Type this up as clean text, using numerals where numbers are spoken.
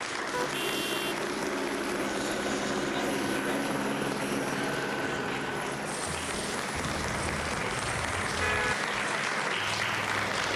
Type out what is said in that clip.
(no speech)